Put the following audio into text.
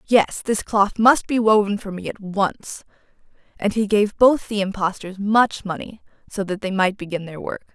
Yes, this cloth must be woven for me at once." And he gave both the impostors much money, so that they might begin their work.